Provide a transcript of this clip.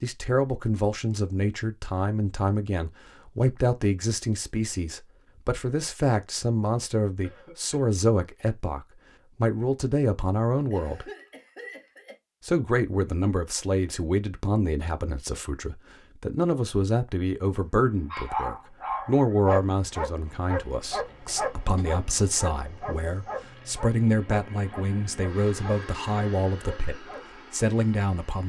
These terrible convulsions of nature, time and time again, wiped out the existing species. But for this fact, some monster of the Saurozoic epoch might rule today upon our own world. So great were the number of slaves who waited upon the inhabitants of Phutra, that none of us was apt to be overburdened with work, nor were our masters unkind to us. Upon the opposite side, where, spreading their bat-like wings, they rose above the high wall of the pit, settling down upon